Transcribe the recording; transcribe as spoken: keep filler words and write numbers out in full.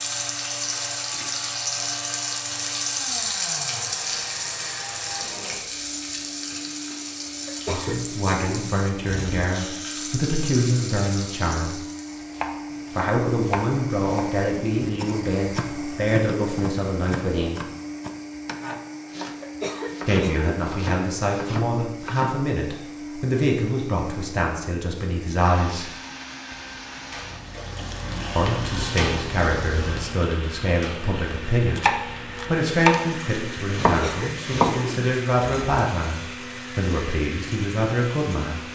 Wagging furniture in the air with a peculiar vernal charm. For how could a woman brought up delicately in a low bed bear the roughness of a night within? Gabriel had not beheld the sight for more than half a minute when the vehicle was brought to a standstill just beneath his eyes. One of two distinguished characters that stood in the scale of public opinion. When a stranger fitted for an advantage, he was considered rather a bad man. When they were pleased, he was rather a good man.